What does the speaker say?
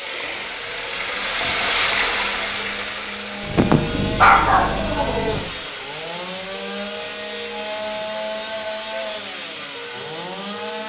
(no speech)